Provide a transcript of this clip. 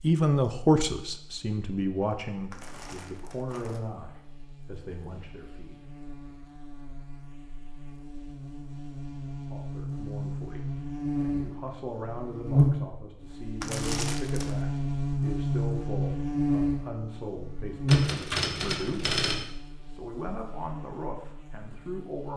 Even the horses seemed to be watching with the corner of an eye as they munched their feet. Author mournfully, and you hustle around to the box office to see whether the ticket rack is still full of unsold Facebook tickets. So we went up on the roof and threw over